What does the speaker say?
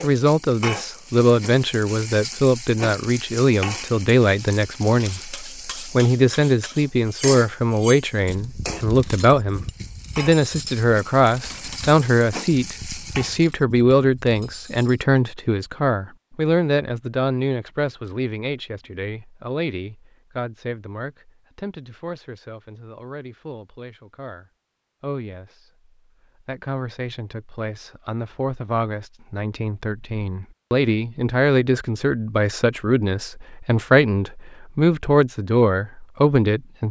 The result of this little adventure was that Philip did not reach Ilium till daylight the next morning. When he descended sleepy and sore from a way train, and looked about him, he then assisted her across, found her a seat, received her bewildered thanks, and returned to his car. We learned that as the Dawn Noon Express was leaving H yesterday, a lady, God save the mark, attempted to force herself into the already full palatial car. Oh yes, that conversation took place on the 4th of August, 1913. The lady, entirely disconcerted by such rudeness, and frightened, moved towards the door, opened it, and